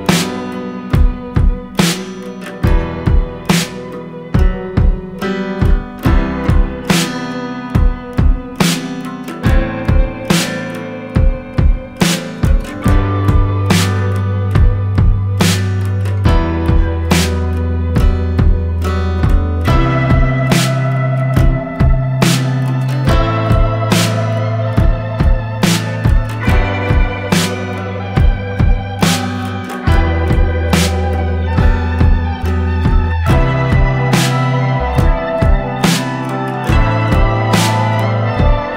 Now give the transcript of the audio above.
(no speech)